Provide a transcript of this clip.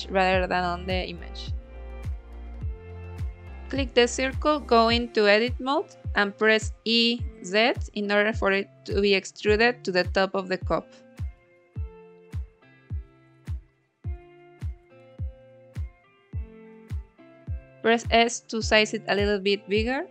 rather than on the image. Click the circle, go into edit mode and press EZ in order for it to be extruded to the top of the cup. Press S to size it a little bit bigger.